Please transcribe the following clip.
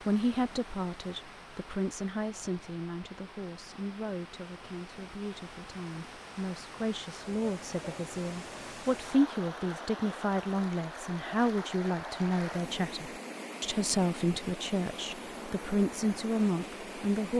When he had departed, the prince and Hyacinthia mounted the horse and rode till they came to a beautiful town. "Most gracious lord," said the vizier, "what think you of these dignified Longlegs, and how would you like to know their chatter?" She herself into a church, the prince into a monk, and the